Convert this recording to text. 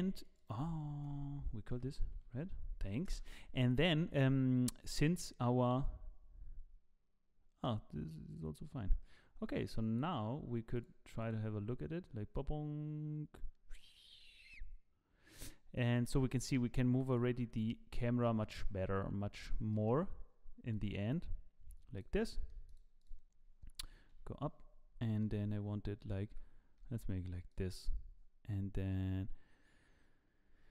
we call this red. Thanks. And then since our this is also fine. Okay, so now we could try to have a look at it, like pop-onk. And so we can see we can move already the camera much better, much more in the end, like this. Go up, and then I want it like, let's make it like this, and then